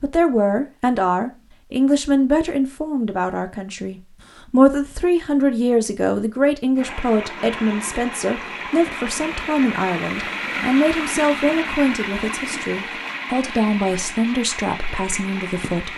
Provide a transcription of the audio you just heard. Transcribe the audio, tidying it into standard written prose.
But there were, and are, Englishmen better informed about our country. More than 300 years ago, the great English poet Edmund Spenser lived for some time in Ireland, and made himself well acquainted with its history. Held down by a slender strap passing under the foot,